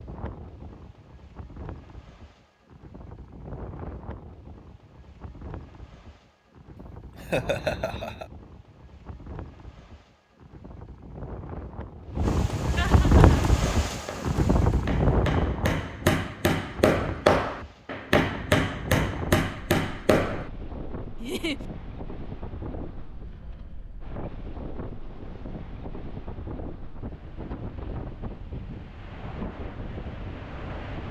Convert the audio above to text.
(no speech)